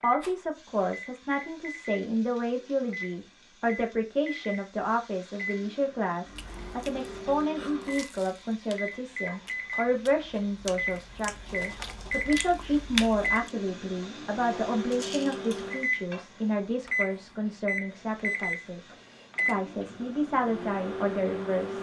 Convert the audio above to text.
All this, of course, has nothing to say in the way of theology or deprecation of the office of the leisure class as an exponent and vehicle of conservatism or reversion in social structure, but we shall treat more accurately about the oblation of these creatures in our discourse concerning sacrifices. Sacrifices may be salutary or the reverse.